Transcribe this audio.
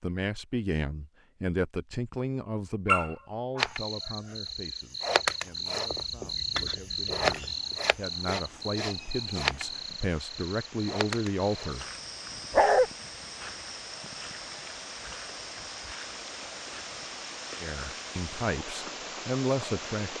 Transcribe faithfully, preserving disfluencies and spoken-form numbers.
The Mass began, and at the tinkling of the bell all fell upon their faces, and not a sound would have been heard, had not a flight of pigeons passed directly over the altar. Air in types, and less attractive.